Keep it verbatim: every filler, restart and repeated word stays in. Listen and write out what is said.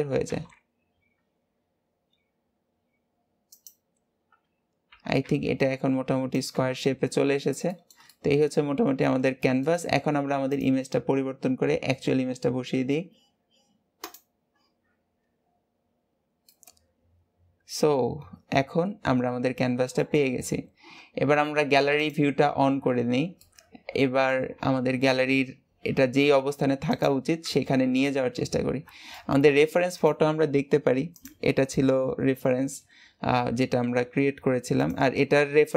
হয়ে যায়। I think এটা এখন মোটামুটি স্কোয়ার শেপে চলে এসেছে। তো এই হচ্ছে মোটামুটি আমাদের ক্যানভাস। এখন আমরা আমাদের ইমেজটা পরিবর্তন করে অ্যাকচুয়াল ইমেজটা বসিয়ে দিই। সো এখন আমরা আমাদের ক্যানভাসটা পেয়ে গেছি। এবার আমরা গ্যালারি ভিউটা অন করে নিই। এবার আমাদের গ্যালারির এটা যেই অবস্থানে থাকা উচিত সেখানে নিয়ে যাওয়ার চেষ্টা করি। আমাদের রেফারেন্স ফটো আমরা দেখতে পারি, এটা ছিল রেফারেন্স যেটা আমরা ক্রিয়েট করেছিলাম, আর এটার রেফারেন্স